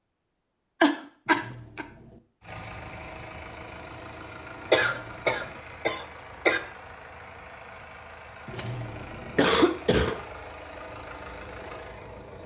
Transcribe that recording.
(no speech)